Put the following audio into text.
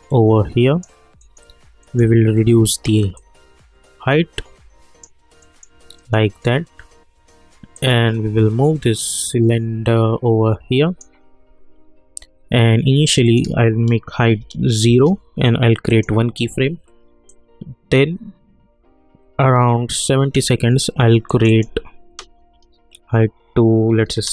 over here we will reduce the height like that, and we will move this cylinder over here, and initially I'll make height 0 and I'll create one keyframe. Then around 70 seconds I'll create height to, let's say,